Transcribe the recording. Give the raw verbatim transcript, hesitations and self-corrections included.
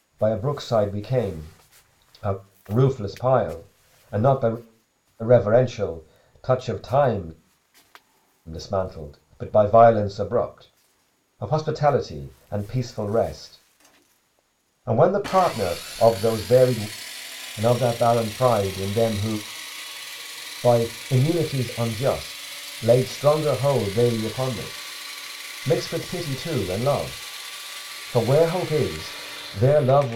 by a brookside we came, a roofless pile, and not by a reverential touch of time dismantled, but by violence abrupt, of hospitality and peaceful rest. And when the partner of those varied and of that barren pride in them who, by immunities unjust, laid stronger hold daily upon us, mixed with pity too and love, for where hope is, there love